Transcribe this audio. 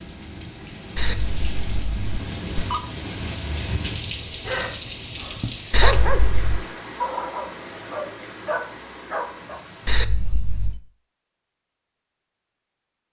(no speech)